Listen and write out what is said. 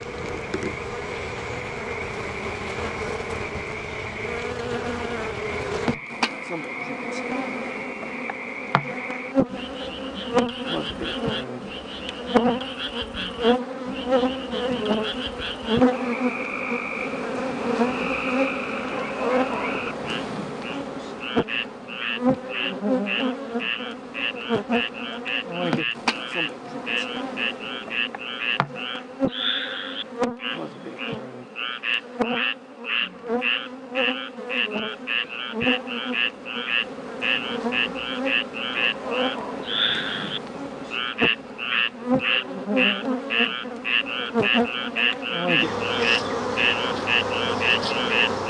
(no speech)